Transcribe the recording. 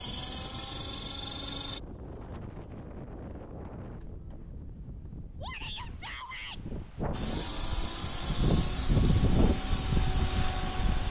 (no speech)